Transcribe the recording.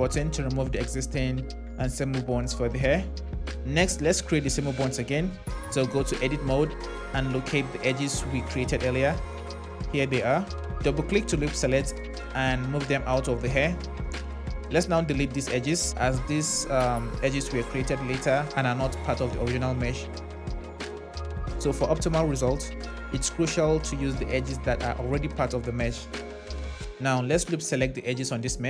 button to remove the existing semu bonds for the hair. Next, let's create the semu bonds again. So go to edit mode and locate the edges we created earlier. Here they are. Double click to loop select and move them out of the hair. Let's now delete these edges, as these edges were created later and are not part of the original mesh. So for optimal results, it's crucial to use the edges that are already part of the mesh. Now let's loop select the edges on this mesh.